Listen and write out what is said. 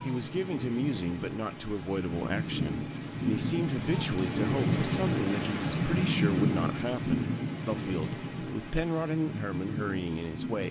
He was given to musing, but not to avoidable action, and he seemed habitually to hope for something that he was pretty sure would not happen. Battlefield, with Penrod and Herman hurrying in his way.